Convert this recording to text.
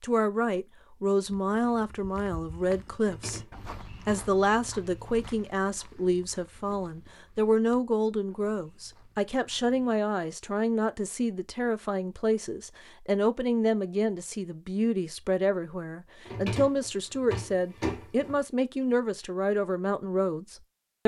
To our right rose mile after mile of red cliffs. As the last of the quaking asp leaves have fallen, there were no golden groves. I kept shutting my eyes, trying not to see the terrifying places, and opening them again to see the beauty spread everywhere, until Mr. Stewart said, "It must make you nervous to ride over mountain roads."